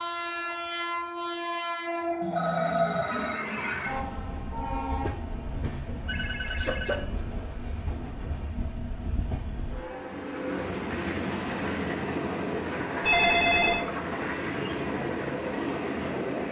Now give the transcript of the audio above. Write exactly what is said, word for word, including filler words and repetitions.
(no speech)